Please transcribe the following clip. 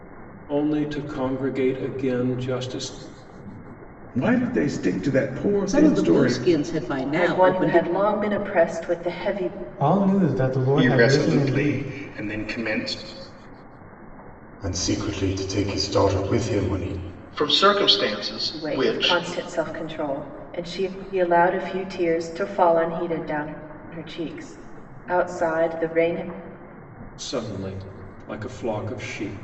only to congregate again, Justice. Why did they stick to that poor Some of the Blueskins had by now one who had long been oppressed with the heavy... All knew is that the Lord had resolutely and then commenced. And secretly to take his daughter with him when he... From circumstances which... constant self-control, and he allowed a few tears to fall unheeded down her cheeks. Outside, the rain... Suddenly, like a flock of sheep,